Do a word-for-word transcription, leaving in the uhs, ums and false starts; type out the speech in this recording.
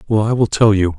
Well, I will tell you.